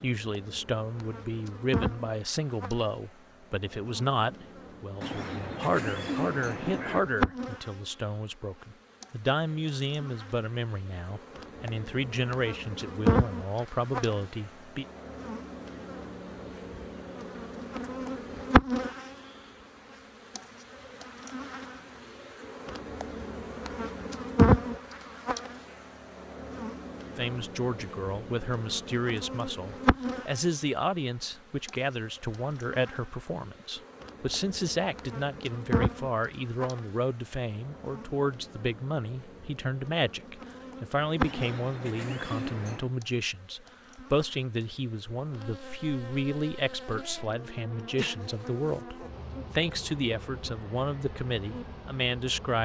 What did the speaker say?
Usually the stone would be riven by a single blow, but if it was not, wells would get harder and harder, hit harder until the stone was broken. The Dime Museum is but a memory now, and in 3 generations it will, in all probability, be... famous Georgia girl with her mysterious muscle, as is the audience which gathers to wonder at her performance. But since his act did not get him very far either on the road to fame or towards the big money, he turned to magic, and finally became one of the leading continental magicians, boasting that he was one of the few really expert sleight-of-hand magicians of the world. Thanks to the efforts of one of the committee, a man described